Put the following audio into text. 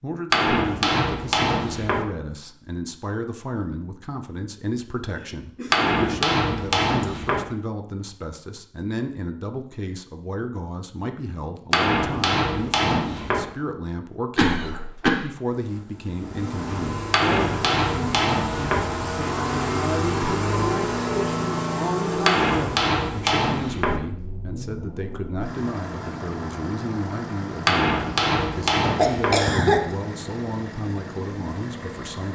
ordered the band to hit the facility's apparatus and inspire the firemen with confidence in its protection. He showed them that a lighter first enveloped in asbestos and then in a double case of wire gauze might be held a long time in the flame of a spirit lamp or candle before the heat became inconvenient. He shook hands with me and said that they could not deny that there was reason in my view of duty. His conviction that I had dwelled so long upon my coat of arms, but for some